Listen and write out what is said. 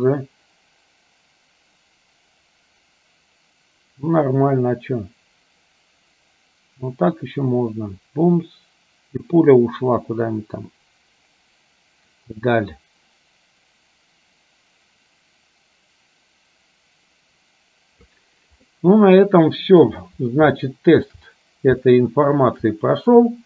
Да? Нормально, а что? Вот так еще можно. Бумс. И пуля ушла куда-нибудь там вдаль. Ну, на этом все. Значит, тест этой информации прошел.